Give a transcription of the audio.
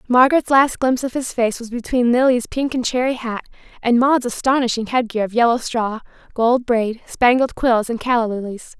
Margaret's last glimpse of his face was between Lily's pink and cherry hat and Maud's astonishing headgear of yellow straw, gold braid, spangled quills, and calla lilies.